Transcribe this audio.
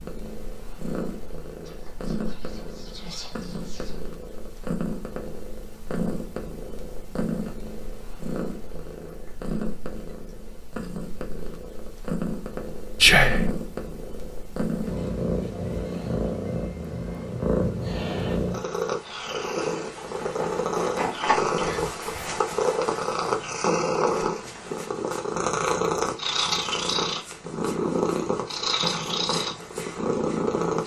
Jay.